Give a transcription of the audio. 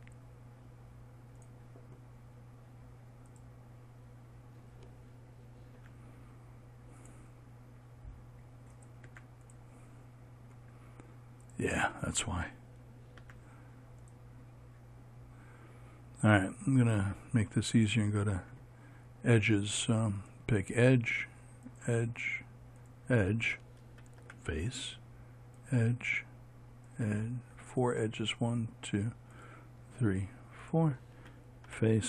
Yeah, that's why. All right, I'm going to make this easier and go to edges. Pick edge, edge, edge, face, edge, edge, 4 edges, 1, 2, 3, 4, face.